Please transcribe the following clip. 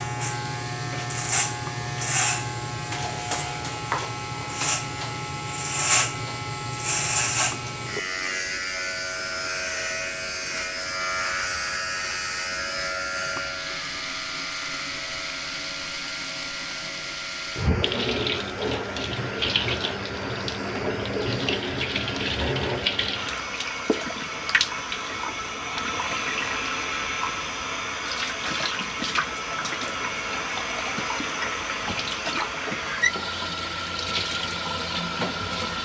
(no speech)